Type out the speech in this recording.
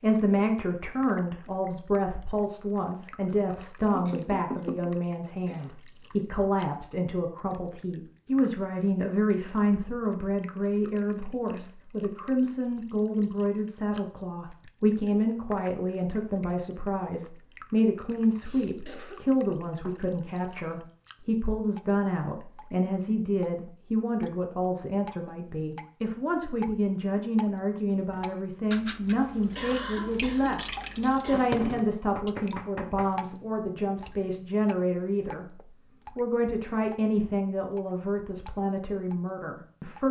As the magter turned, Ulv's breath pulsed once, and death stung the back of the young man's hand. He collapsed into a crumpled heap. He was riding a very fine thoroughbred grey Arab horse, with a crimson gold embroidered saddle cloth. We came in quietly and took them by surprise, made a clean sweep, killed the ones we couldn't capture. He pulled his gun out, and as he did, he wondered what Ulv's answer might be. If once we begin judging and arguing about everything, nothing sacred will be left. Not that I intend to stop looking for the bombs or the jump space generator either. We're going to try anything that will avert this planetary murder.